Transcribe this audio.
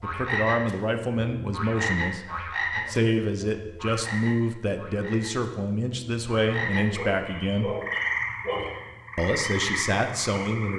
The crooked arm of the rifleman was motionless, save as it just moved that deadly circle an inch this way, an inch back again. Alice, as she sat sewing in her